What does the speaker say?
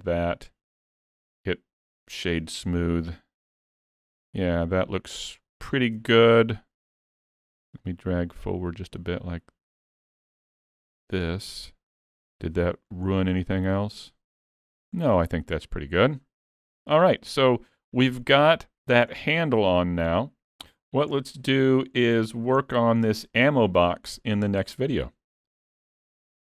that. Hit shade smooth. Yeah, that looks pretty good. Let me drag forward just a bit like this. Did that ruin anything else? No, I think that's pretty good. All right, so we've got that handle on now. What let's do is work on this ammo box in the next video.